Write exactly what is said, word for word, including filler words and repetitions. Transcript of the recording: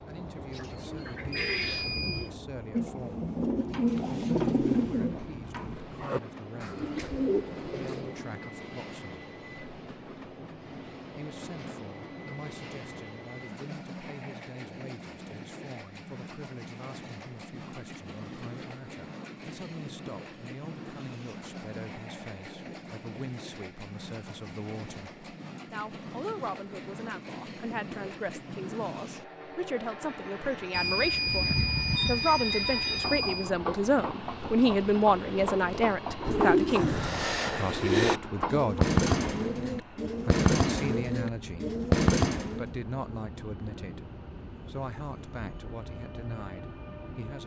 An interview with a surly beard and a surlier form. Although we were appeased with the decline of the rain, we are on the track of flotsam. He was sent for, at my suggestion, and I was willing to pay his day's wages to his foreman for the privilege of asking him a few questions on a private matter. He suddenly stopped, and the old cunning look spread over his face, like a windsweep on the surface of the water. Now, although Robin Hood was an outlaw, and had transgressed the king's laws, Richard held something approaching admiration for him, because Robin's adventures greatly resembled his own, when he had been wandering as a knight-errant throughout a kingdom. But he walked with God. I could not see the analogy, but did not like to admit it, so I harked back to what he had denied. He has